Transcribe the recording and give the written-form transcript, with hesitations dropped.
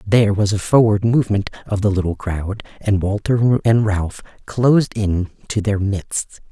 There was a forward movement of the little crowd, and Walter and Ralph closed in to their midst.